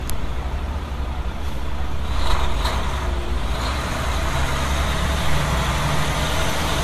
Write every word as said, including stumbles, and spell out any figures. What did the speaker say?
(no speech)